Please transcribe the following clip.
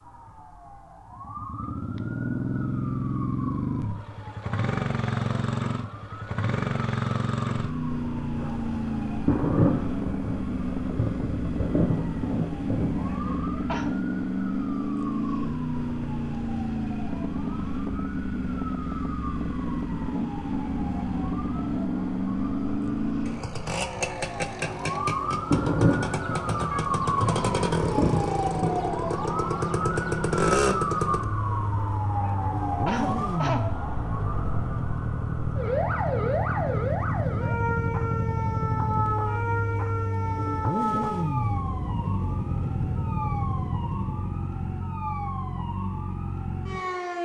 (no speech)